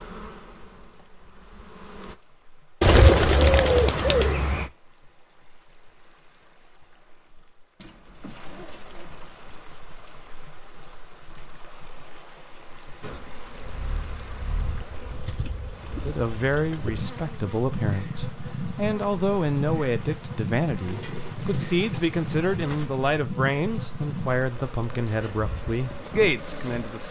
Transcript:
A very respectable appearance, and although in no way addicted to vanity, could seeds be considered in the light of brains? Inquired the Pumpkinhead abruptly. Gates, commanded the